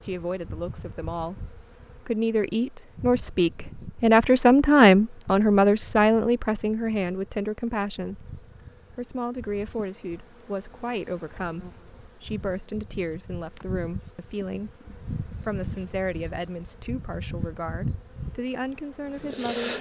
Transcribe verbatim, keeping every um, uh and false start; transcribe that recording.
She avoided the looks of them all, could neither eat nor speak, and after some time, on her mother's silently pressing her hand with tender compassion, her small degree of fortitude was quite overcome. She burst into tears and left the room, feeling, from the sincerity of Edmund's too partial regard to the unconcern of his mother